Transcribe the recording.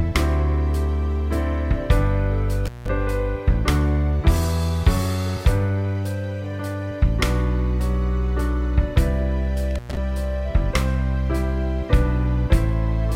(no speech)